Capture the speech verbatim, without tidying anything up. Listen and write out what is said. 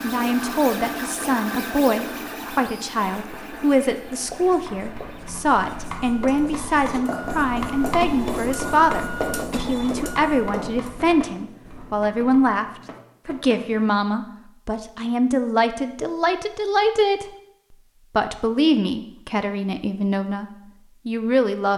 and I am told that his son, a boy, quite a child, who is at the school here, saw it and ran beside him crying and begging for his father, appealing to everyone to defend him, while everyone laughed. Forgive your mamma, but I am delighted, delighted, delighted. But believe me, Katerina Ivanovna, you really love